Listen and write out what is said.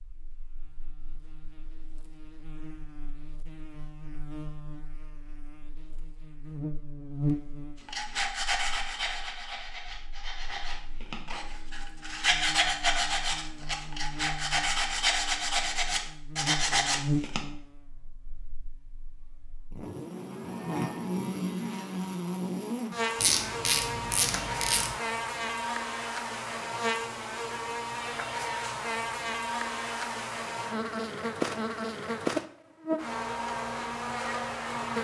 (no speech)